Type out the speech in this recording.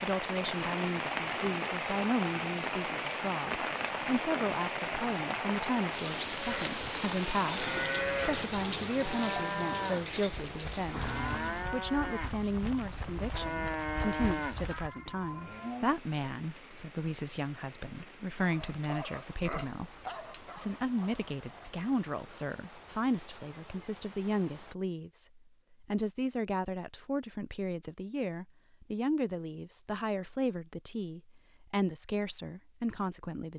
Adulteration by means of these leaves is by no means a new species of fraud, and several acts of Parliament from the time of George II have been passed, specifying severe penalties against those guilty of the offense, which, notwithstanding numerous convictions, continues to the present time. "That man," said Louise's young husband, referring to the manager of the paper mill, "is an unmitigated scoundrel, sir." Finest flavor consists of the youngest leaves, and as these are gathered at 4 different periods of the year, the younger the leaves, the higher flavored the tea, and the scarcer, and consequently the